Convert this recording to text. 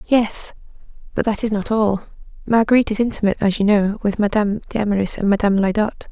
Yes, but that is not all. Marguerite is intimate, as you know, with Madame d'Eymeris and Madame Lydotte.